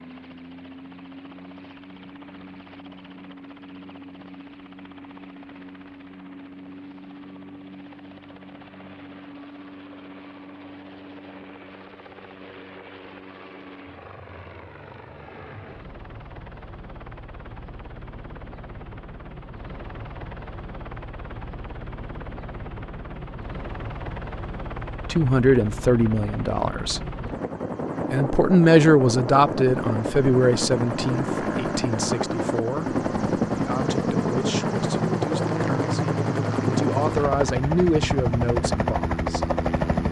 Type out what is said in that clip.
$230 million. An important measure was adopted on February 17, 1864, the object of which was to reduce the currency and to authorize a new issue of notes and bonds.